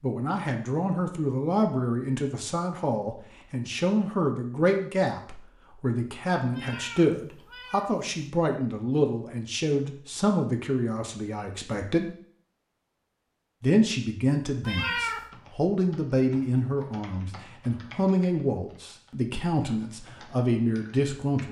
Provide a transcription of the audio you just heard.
But when I had drawn her through the library into the side hall and shown her the great gap where the cabinet had stood, I thought she brightened a little and showed some of the curiosity I expected. Then she began to dance, holding the baby in her arms and humming a waltz, the countenance of a mere disgruntled